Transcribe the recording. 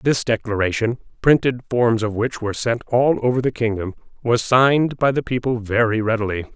This declaration, printed forms of which were sent all over the kingdom, was signed by the people very readily.